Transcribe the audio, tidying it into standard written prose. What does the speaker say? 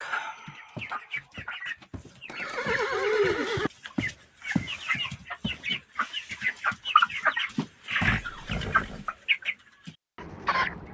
(no speech)